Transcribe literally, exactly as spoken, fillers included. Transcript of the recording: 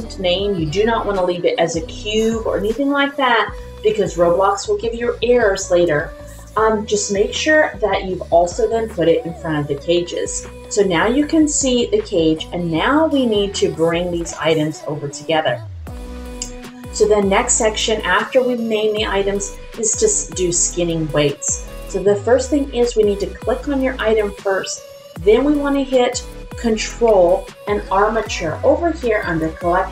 name. You do not want to leave it as a cube or anything like that because Roblox will give you errors later. Um, just make sure that you've also then put it in front of the cages. So now you can see the cage, and now we need to bring these items over together. So the next section after we name the items is to do skinning weights. So the first thing is we need to click on your item first. Then we want to hit Control and Armature over here under Collect